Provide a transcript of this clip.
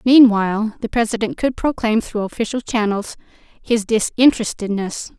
Meanwhile, the president could proclaim through official channels his disinterestedness